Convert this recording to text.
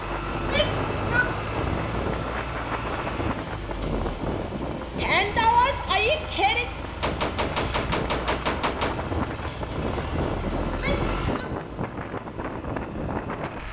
And that was, are you kidding?